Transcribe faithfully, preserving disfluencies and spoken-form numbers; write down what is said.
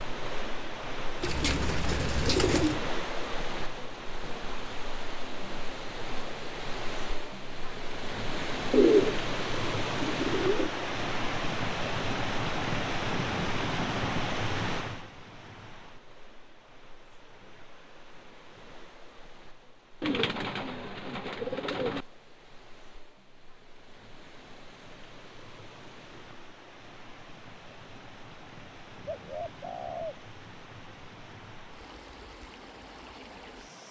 (no speech)